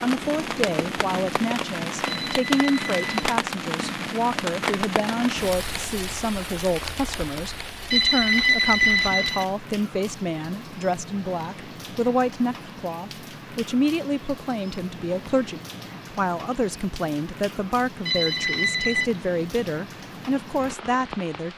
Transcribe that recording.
On the fourth day, while at Natchez, taking in freight and passengers, Walker, who had been on shore to see some of his old customers, returned accompanied by a tall, thin-faced man, dressed in black, with a white neckcloth, which immediately proclaimed him to be a clergyman, while others complained that the bark of their trees tasted very bitter, and of course that made their